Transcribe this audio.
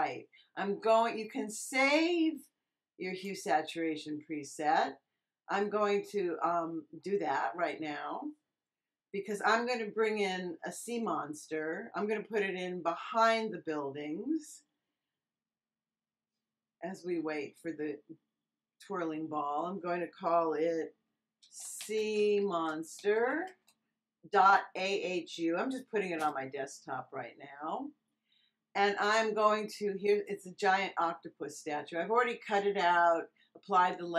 You can save your hue saturation preset. I'm going to do that right now because I'm going to bring in a sea monster. I'm going to put it in behind the buildings as we wait for the twirling ball. I'm going to call it Sea Monster .ahu. I'm just putting it on my desktop right now. And I'm going to, here, it's a giant octopus statue. I've already cut it out, applied the